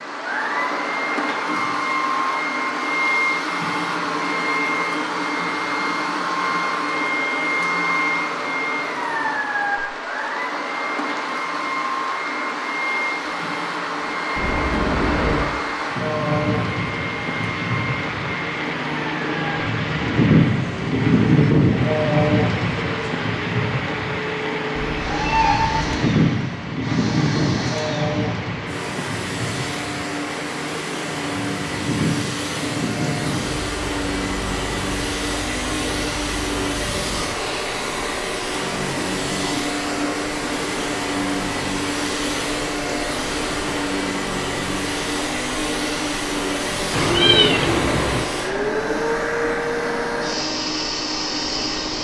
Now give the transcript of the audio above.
(no speech)